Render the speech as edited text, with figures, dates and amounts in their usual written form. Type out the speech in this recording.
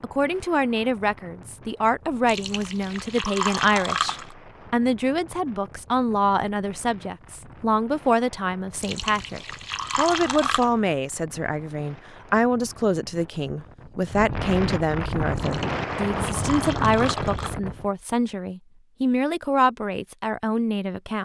According to our native records, the art of writing was known to the pagan Irish, and the Druids had books on law and other subjects, long before the time of St. Patrick. "All of it what fall may," said Sir Agravain. "I will disclose it to the king." With that came to them King Arthur. The existence of Irish books in the 4th century. He merely corroborates our own native account.